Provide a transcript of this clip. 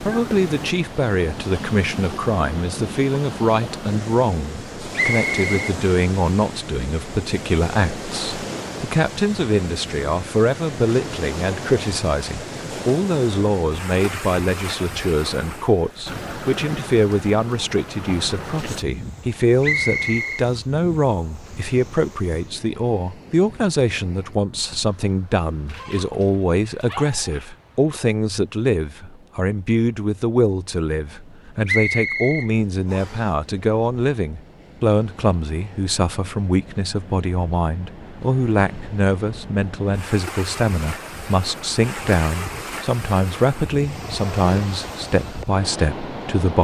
Probably the chief barrier to the commission of crime is the feeling of right and wrong, connected with the doing or not doing of particular acts. The captains of industry are forever belittling and criticising all those laws made by legislatures and courts which interfere with the unrestricted use of property. He feels that he does no wrong if he appropriates the ore. The organisation that wants something done is always aggressive. All things that live are imbued with the will to live, and they take all means in their power to go on living. Slow and clumsy, who suffer from weakness of body or mind, or who lack nervous, mental and physical stamina, must sink down, sometimes rapidly, sometimes step by step, to the bottom.